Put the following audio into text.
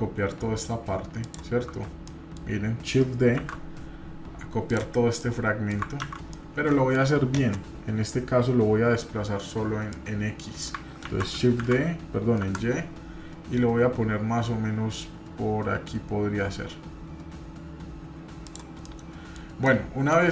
copiar toda esta parte, ¿cierto? Miren, Shift D, a copiar todo este fragmento, pero lo voy a hacer bien. En este caso lo voy a desplazar solo en X. Entonces Shift D, perdón, en Y, y lo voy a poner más o menos por aquí podría ser. Bueno, una vez